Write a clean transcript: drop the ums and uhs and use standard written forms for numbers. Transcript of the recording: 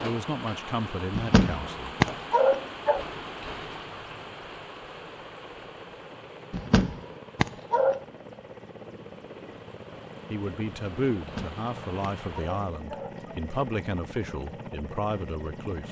There was not much comfort in that castle. He would be tabooed to half the life of the island, in public and official, in private a recluse.